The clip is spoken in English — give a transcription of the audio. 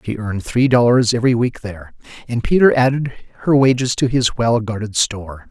He earned $3 every week there, and Peter added her wages to his well-guarded store.